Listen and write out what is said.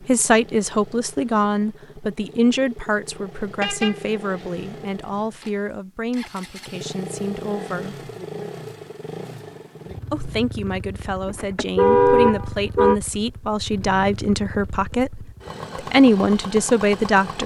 His sight is hopelessly gone, but the injured parts were progressing favorably, and all fear of brain complications seemed over. "Oh, thank you, my good fellow," said Jane, putting the plate on the seat while she dived into her pocket. "Anyone to disobey the doctor."